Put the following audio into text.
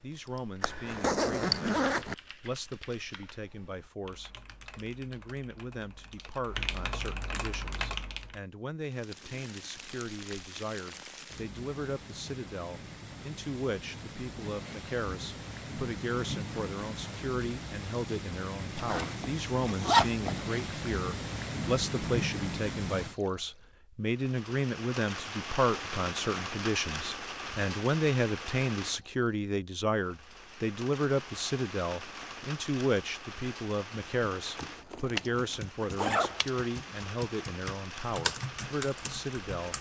These Romans, being in great fear, lest the place should be taken by force, made an agreement with them to depart on certain conditions; and when they had obtained the security they desired, they delivered up the citadel, into which the people of Machaerus put a garrison for their own security, and held it in their own power. These Romans, being in great fear, lest the place should be taken by force, made an agreement with them to depart upon certain conditions; and when they had obtained the security they desired, they delivered up the citadel, into which the people of Machaerus put a garrison for their own security, and held it in their own power.